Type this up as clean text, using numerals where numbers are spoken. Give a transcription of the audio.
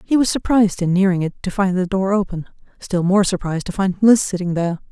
He was surprised in nearing it to find the door open, still more surprised to find Liz sitting there.